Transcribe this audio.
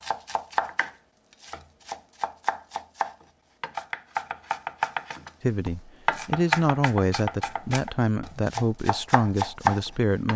It is not always at that time that hope is strongest or the spirit